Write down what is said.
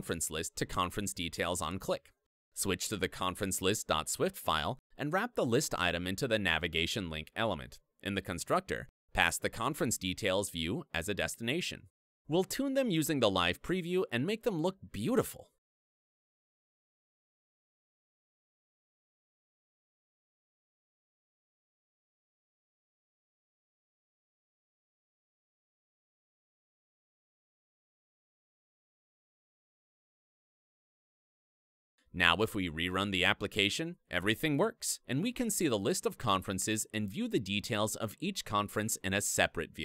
conference list to conference details on click. Switch to the conference list.swift file and wrap the list item into the navigation link element. In the constructor, pass the conference details view as a destination. We'll tune them using the live preview and make them look beautiful. Now if we rerun the application, everything works, and we can see the list of conferences and view the details of each conference in a separate view.